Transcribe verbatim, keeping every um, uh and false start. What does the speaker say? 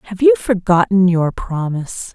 Have you forgotten your promise?